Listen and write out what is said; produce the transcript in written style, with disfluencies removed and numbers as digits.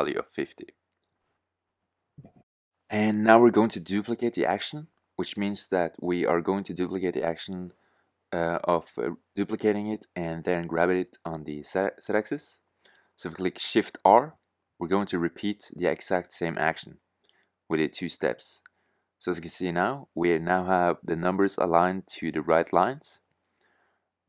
value of 50. And now we're going to duplicate the action, which means that we are going to duplicate the action of duplicating it and then grab it on the z-axis. So if we click Shift R, we're going to repeat the exact same action. We did 2 steps. So as you can see now, we now have the numbers aligned to the right lines.